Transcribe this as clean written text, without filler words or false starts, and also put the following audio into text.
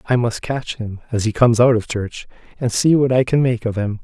I must catch him as he comes out of church, and see what I can make of him.